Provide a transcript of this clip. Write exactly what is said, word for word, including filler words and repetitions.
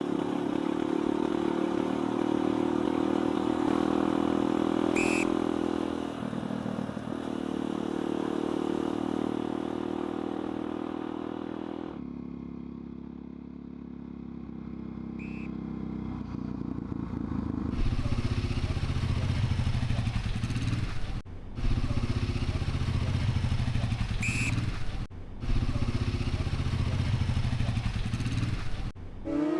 (no speech)